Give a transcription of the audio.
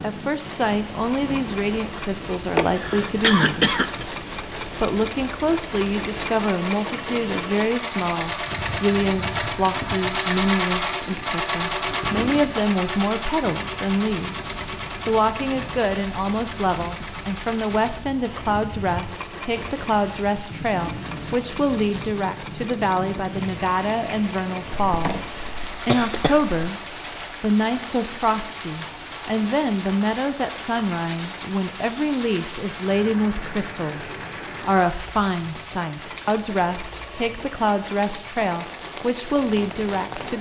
At first sight, only these radiant crystals are likely to be noticed. But looking closely, you discover a multitude of very small Gilias, Phloxes, Minimus, etc., many of them with more petals than leaves. The walking is good and almost level, and from the west end of Cloud's Rest, take the Cloud's Rest Trail, which will lead direct to the valley by the Nevada and Vernal Falls. In October, the nights are frosty, and then the meadows at sunrise, when every leaf is laden with crystals, are a fine sight. Cloud's Rest, take the Cloud's Rest Trail, which will lead direct to